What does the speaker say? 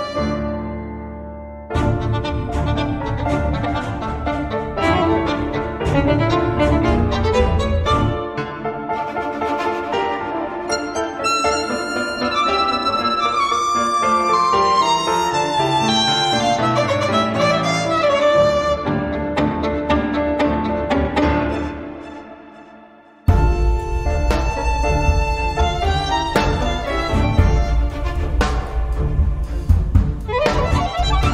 (no speech)